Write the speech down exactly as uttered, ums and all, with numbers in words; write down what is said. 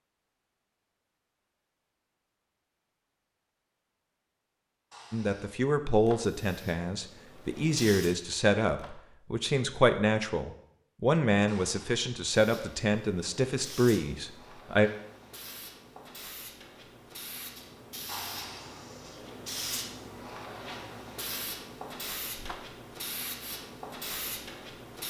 That the fewer poles a tent has, the easier it is to set up, which seems quite natural. One man was sufficient to set up the tent in the stiffest breeze. I